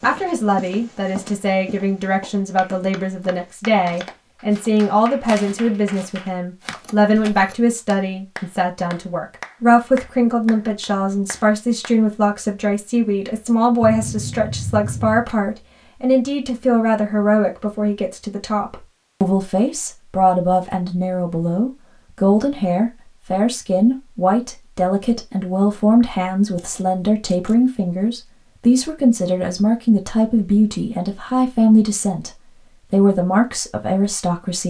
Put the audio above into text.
After his levee, that is to say, giving directions about the labors of the next day, and seeing all the peasants who had business with him, Levin went back to his study and sat down to work. Rough with crinkled limpet shells and sparsely strewn with locks of dry seaweed, a small boy has to stretch his legs far apart, and indeed to feel rather heroic before he gets to the top. Oval face, broad above and narrow below, golden hair, fair skin, white, delicate, and well-formed hands with slender, tapering fingers, these were considered as marking the type of beauty and of high family descent. They were the marks of aristocracy.